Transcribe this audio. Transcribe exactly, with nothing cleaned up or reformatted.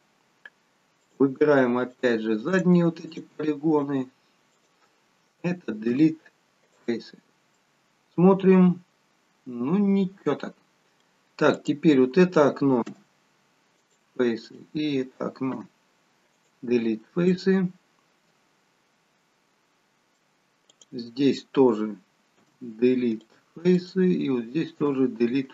Выбираем опять же задние вот эти полигоны. Это Delete Faces. Смотрим. Ну ничего так. Так, теперь вот это окно. Faces. И это окно. Delete Faces. Здесь тоже Delete Faces. И вот здесь тоже Delete